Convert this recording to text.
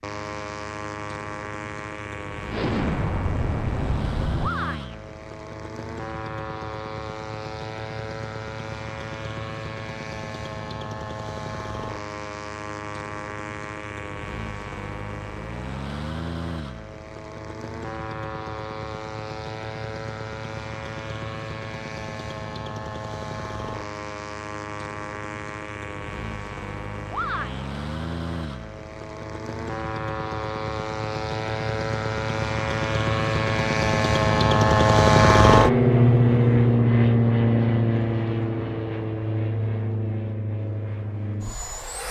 (no speech)